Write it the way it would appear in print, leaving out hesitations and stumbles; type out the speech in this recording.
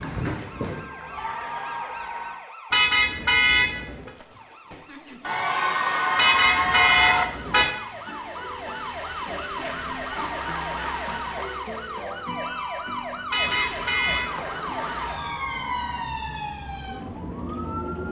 (no speech)